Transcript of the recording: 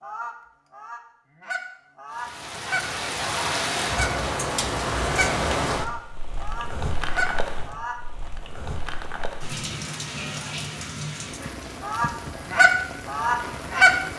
(no speech)